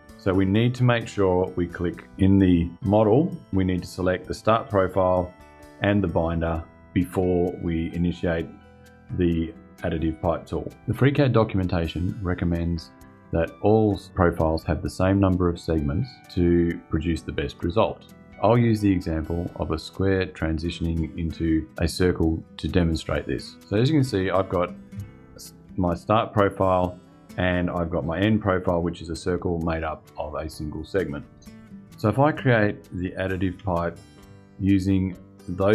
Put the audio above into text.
So we need to make sure we click in the model, we need to select the start profile and the binder before we initiate the additive pipe tool. The FreeCAD documentation recommends that all profiles have the same number of segments to produce the best result. I'll use the example of a square transitioning into a circle to demonstrate this. So as you can see, I've got my start profile and I've got my end profile, which is a circle made up of a single segment. So if I create the additive pipe using those